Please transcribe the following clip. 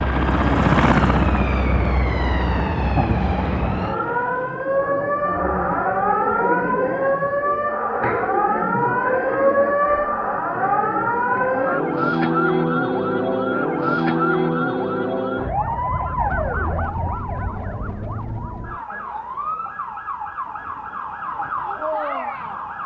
(no speech)